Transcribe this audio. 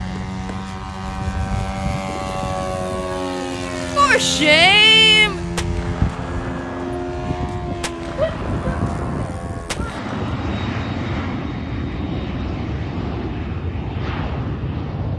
For shame!